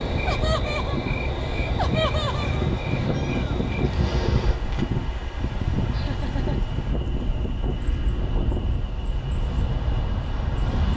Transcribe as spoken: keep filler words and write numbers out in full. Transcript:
(no speech)